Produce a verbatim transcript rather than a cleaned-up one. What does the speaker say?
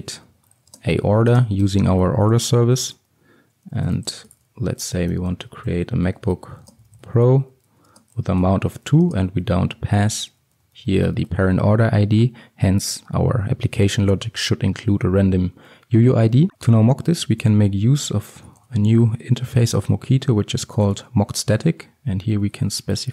a order using our order service. And let's say we want to create a MacBook Pro with a mount of two, and we don't pass here the parent order I D. Hence, our application logic should include a random U U I D. To now mock this, we can make use of a new interface of Mockito, which is called mocked static. And here we can specify